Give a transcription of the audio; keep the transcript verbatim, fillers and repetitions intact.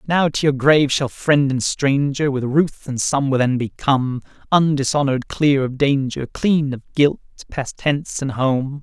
Now to your grave shall friend and stranger with ruth and some will then be come, undishonoured, clear of danger, clean of guilt, past hence and home.